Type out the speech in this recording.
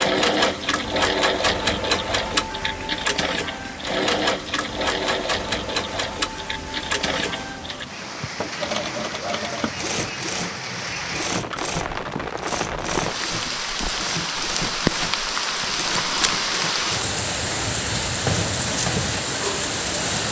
(no speech)